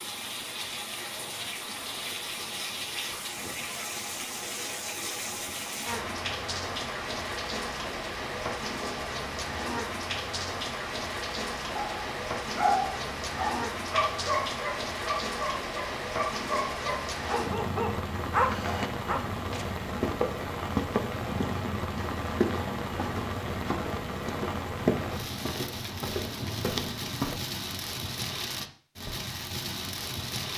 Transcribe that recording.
(no speech)